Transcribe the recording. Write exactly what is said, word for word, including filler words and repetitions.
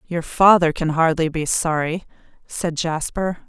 "Your father can hardly be sorry," said Jasper,